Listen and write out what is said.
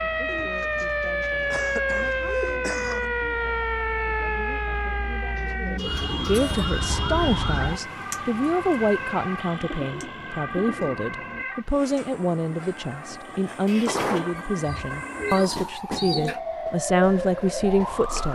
gave to her astonished eyes the view of a white cotton counterpane, properly folded, reposing at one end of the chest, in undisputed possession. Pause which succeeded, a sound like receding footsteps